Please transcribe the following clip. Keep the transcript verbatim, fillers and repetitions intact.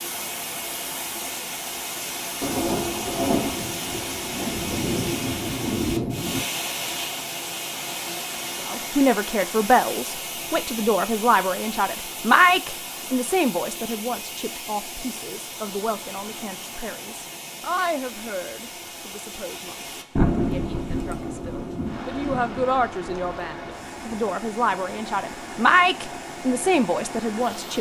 Who never cared for bells, went to the door of his library and shouted, "Mike!" in the same voice that had once chipped off pieces of the welkin on the Kansas prairies. "I have heard," said the supposed monk, after he had eaten and drunk his fill, "that you have good archers in your band." To the door of his library and shouted, "Mike!" in the same voice that had once chipped